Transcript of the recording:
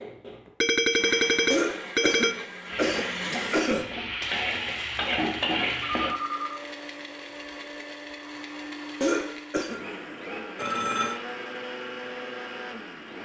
(no speech)